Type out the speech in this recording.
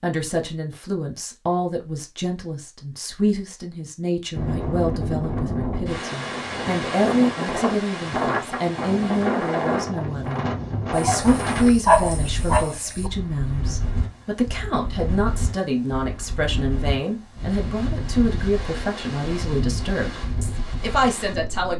Under such an influence, all that was gentlest and sweetest in his nature might well develop with rapidity, and every accidental weakness, and in him there was no other, by swift degrees vanish from both speech and manners. But the Count had not studied non-expression in vain, and had brought it to a degree of perfection not easily disturbed. If I send a telegram